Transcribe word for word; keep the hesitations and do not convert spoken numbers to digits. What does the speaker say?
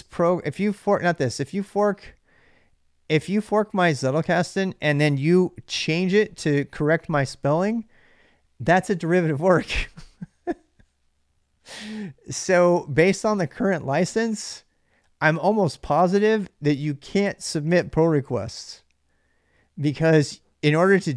pro, if you fork, not this, if you fork, if you fork my Zettelkasten and then you change it to correct my spelling, that's a derivative work. So based on the current license, I'm almost positive that you can't submit pull requests, because in order to